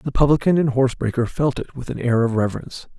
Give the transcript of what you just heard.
The publican and horsebreaker felt it with an air of reverence.